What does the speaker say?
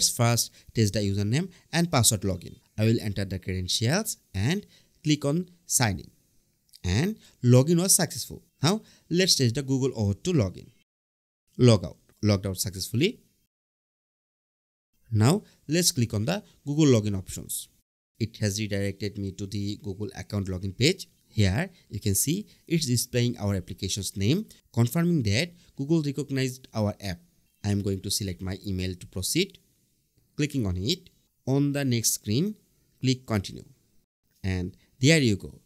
First, test the username and password login. I will enter the credentials and click on sign in. And login was successful. Now, let's test the Google Auth to login. Log out. Logged out successfully. Now, let's click on the Google login options. It has redirected me to the Google account login page. Here, you can see it's displaying our application's name, confirming that Google recognized our app. I am going to select my email to proceed. Clicking on it. On the next screen, click continue. And there you go.